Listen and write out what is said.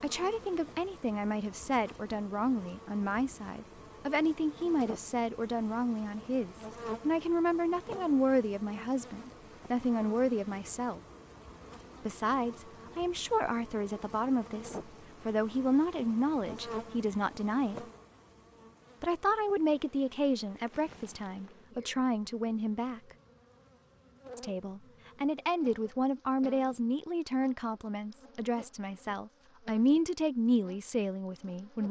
I try to think of anything I might have said or done wrongly on my side, of anything he might have said or done wrongly on his, and I can remember nothing unworthy of my husband, nothing unworthy of myself. Besides, I am sure Arthur is at the bottom of this, for though he will not acknowledge, he does not deny it. But I thought I would make it the occasion, at breakfast time, of trying to win him back. Table, and it ended with one of Armadale's neatly turned compliments, addressed to myself. I mean to take Neelie sailing with me when